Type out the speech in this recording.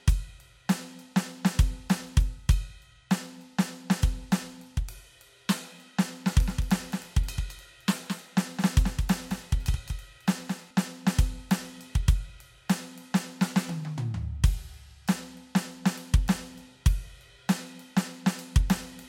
(no speech)